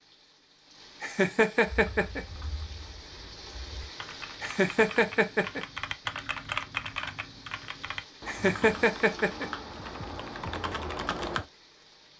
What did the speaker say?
(no speech)